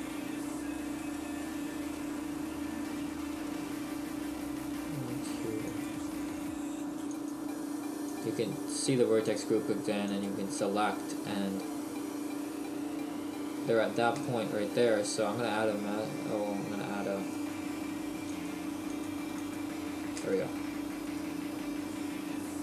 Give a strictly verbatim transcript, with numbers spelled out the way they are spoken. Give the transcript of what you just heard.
You can see the vertex group again, and you can select, and they're at that point right there. So I'm gonna add a oh, I'm gonna add a. There we go.